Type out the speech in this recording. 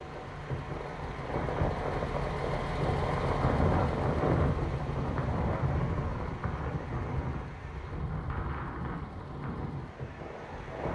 (no speech)